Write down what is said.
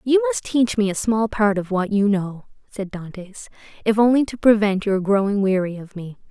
"You must teach me a small part of what you know," said Dantes, "if only to prevent your growing weary of me.